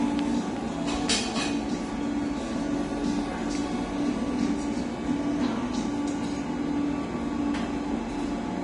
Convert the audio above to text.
(no speech)